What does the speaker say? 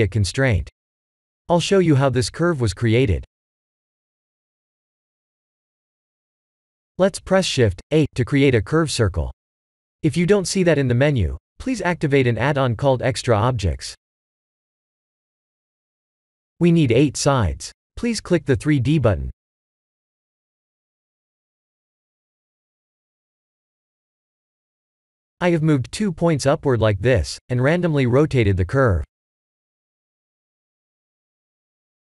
a constraint. I'll show you how this curve was created. Let's press Shift-A to create a curve circle. If you don't see that in the menu, please activate an add-on called Extra Objects. We need 8 sides. Please click the 3D button. I have moved 2 points upward like this, and randomly rotated the curve.